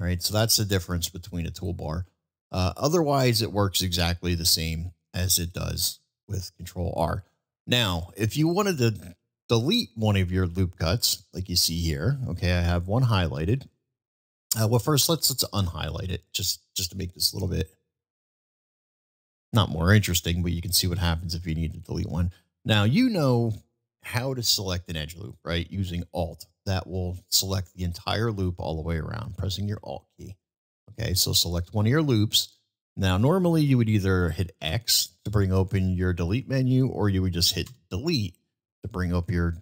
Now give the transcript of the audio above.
right? So that's the difference between a toolbar. Otherwise, it works exactly the same as it does with Control R. Now, if you wanted to delete one of your loop cuts, like you see here, okay, I have one highlighted. Well, first, let's unhighlight it just to make this a little bit not more interesting, but you can see what happens if you need to delete one. Now, you know how to select an edge loop, right? Using Alt. That will select the entire loop all the way around, pressing your Alt key. Okay, so select one of your loops. Now, normally you would either hit X to bring open your delete menu, or you would just hit delete to bring up your